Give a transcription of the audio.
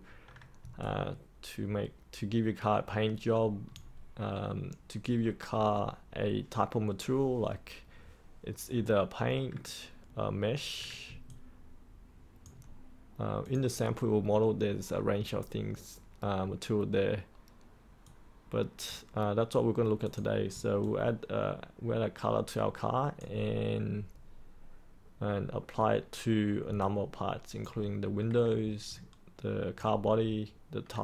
to give your car a paint job, to give your car a type of material, like it's either a paint, a mesh. In the sample model, there's a range of things, material there, but that's what we're going to look at today. So we'll add a color to our car and apply it to a number of parts, including the windows, the car body, the top.